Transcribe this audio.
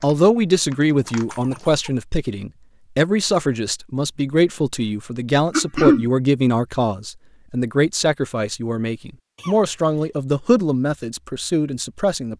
Although we disagree with you on the question of picketing, every suffragist must be grateful to you for the gallant support you are giving our cause and the great sacrifice you are making. More strongly of the hoodlum methods pursued in suppressing the